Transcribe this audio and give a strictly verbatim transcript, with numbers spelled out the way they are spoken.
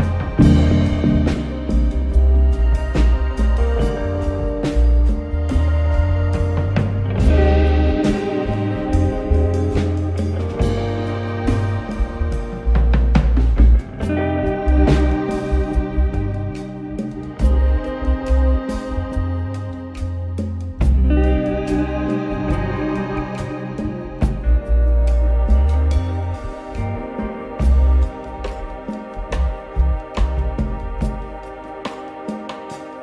(no speech)